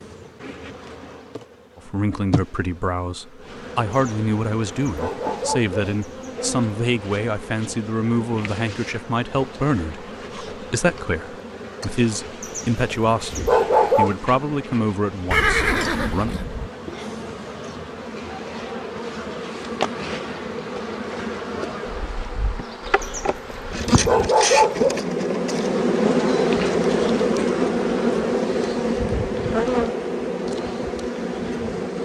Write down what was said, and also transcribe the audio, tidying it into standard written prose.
Wrinkling her pretty brows. I hardly knew what I was doing, save that in some vague way I fancied the removal of the handkerchief might help Bernard. Is that clear? With his impetuosity, he would probably come over at once. Run.